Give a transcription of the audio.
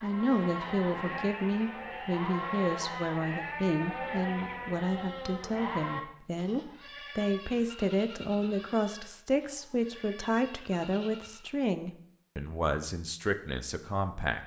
I know that he will forgive me when he hears where I have been and what I have to tell him." Then they pasted it on the crossed sticks, which were tied together with string. It was in strictness a compact.